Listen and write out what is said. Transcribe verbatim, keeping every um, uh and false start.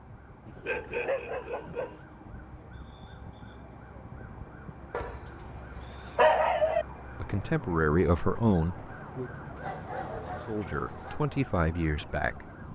A contemporary of her own, soldier, twenty-five years back.